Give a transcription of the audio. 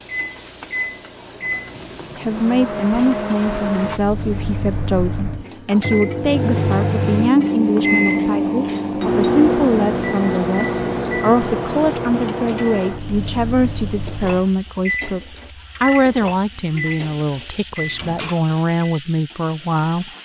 have made an honest name for himself if he had chosen, and he would take the parts of a young Englishman of title, of a simple lad from the West, or of a college undergraduate, whichever suited Sparrow McCoy's purpose. I rather liked him being a little ticklish about going around with me for a while.